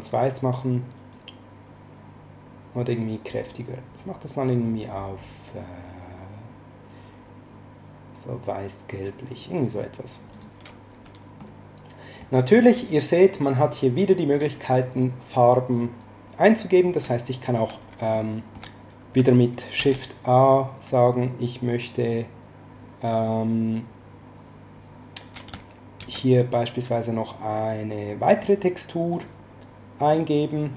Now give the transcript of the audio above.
weiß machen. Oder irgendwie kräftiger. Ich mache das mal irgendwie auf so weiß-gelblich, irgendwie so etwas. Natürlich, ihr seht, man hat hier wieder die Möglichkeiten, Farben einzugeben. Das heißt, ich kann auch wieder mit Shift A sagen, ich möchte hier beispielsweise noch eine weitere Textur eingeben.